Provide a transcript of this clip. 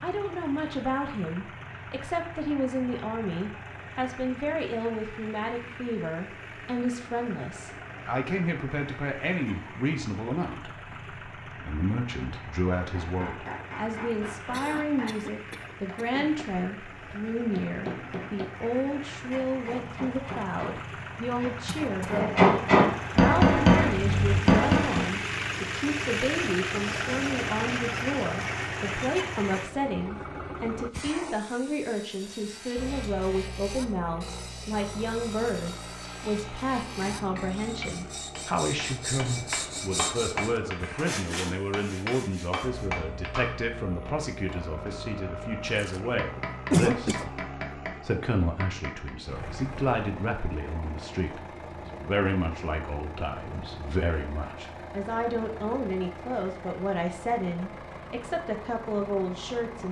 I don't know much about him, except that he was in the army, has been very ill with rheumatic fever, and is friendless. I came here prepared to pay any reasonable amount. And the merchant drew out his wallet. As the inspiring music, the grand tramp, drew near, the old shrill went through the crowd, the old cheer broke out. How the carnage was run on to keep the baby from swarming on the floor, the plate from upsetting, and to feed the hungry urchins who stood in a row with open mouths, like young birds, was past my comprehension. How is she come? Were the first words of the prisoner when they were in the warden's office with a detective from the prosecutor's office seated a few chairs away. This, said Colonel Ashley to himself as he glided rapidly along the street. It's very much like old times, very much. As I don't own any clothes but what I set in, except a couple of old shirts and